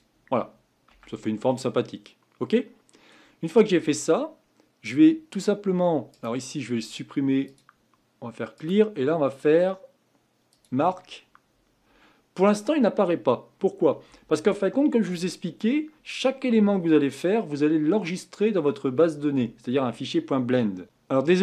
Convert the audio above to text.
Voilà, ça fait une forme sympathique. OK? Une fois que j'ai fait ça, je vais tout simplement, alors ici je vais supprimer, on va faire clear, et là on va faire marque. Pour l'instant, il n'apparaît pas. Pourquoi? Parce qu'en fin de compte, comme je vous expliquais, chaque élément que vous allez faire, vous allez l'enregistrer dans votre base de données, c'est-à-dire un fichier .blend. Alors désolé.